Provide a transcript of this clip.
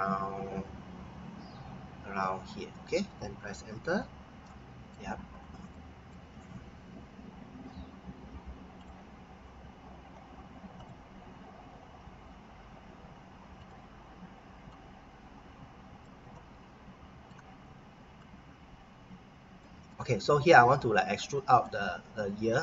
around here. Okay, then press enter. Yep. Okay, so here I want to like extrude out the ear.